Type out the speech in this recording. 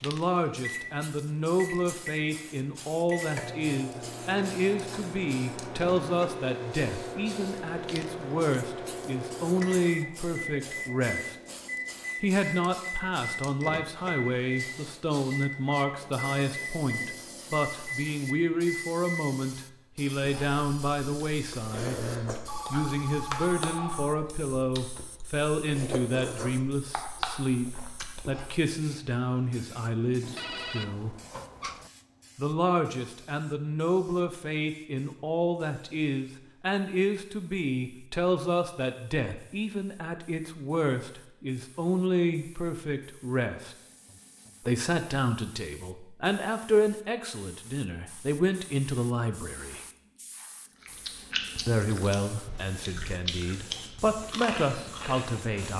the largest and the nobler faith in all that is and is to be, tells us that death, even at its worst, is only perfect rest. He had not passed on life's highway the stone that marks the highest point, but being weary for a moment, he lay down by the wayside and, using his burden for a pillow, fell into that dreamless sleep that kisses down his eyelids still. The largest and the nobler faith in all that is and is to be tells us that death, even at its worst, is only perfect rest. They sat down to table, and after an excellent dinner, they went into the library. "Very well," answered Candide, "but let us cultivate